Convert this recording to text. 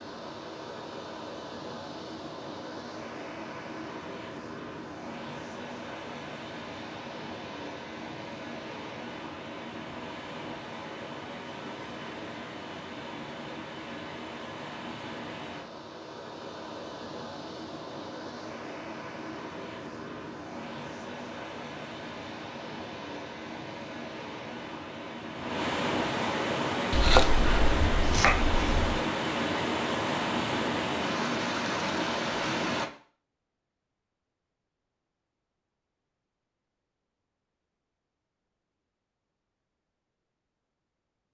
(no speech)